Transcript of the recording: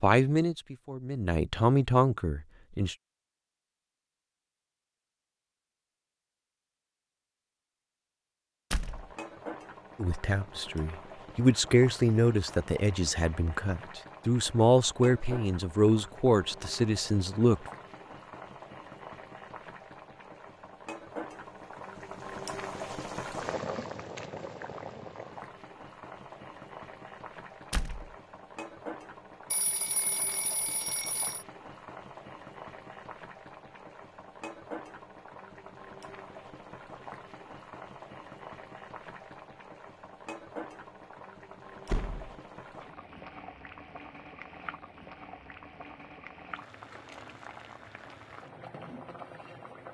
5 minutes before midnight, Tommy Tonker with tapestry. You would scarcely notice that the edges had been cut. Through small square panes of rose quartz, the citizens looked.